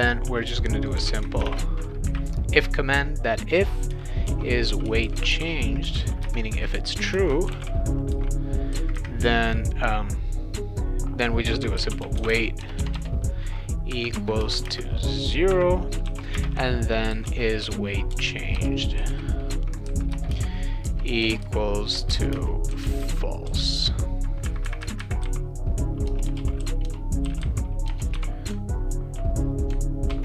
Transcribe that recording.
Then we're just going to do a simple if command. That if is weight changed, meaning if it's true, then we just do a simple weight equals to 0, and then is weight changed equals to false.